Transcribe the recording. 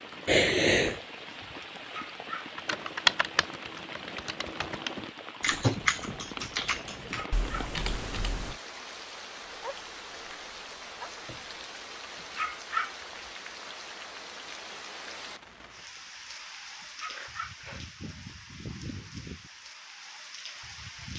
(no speech)